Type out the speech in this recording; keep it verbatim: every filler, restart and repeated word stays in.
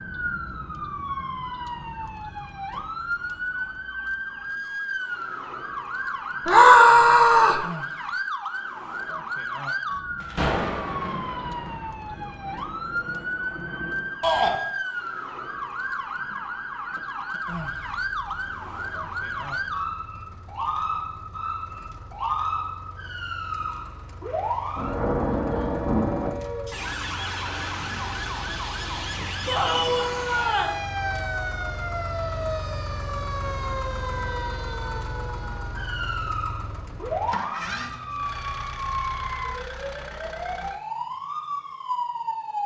(no speech)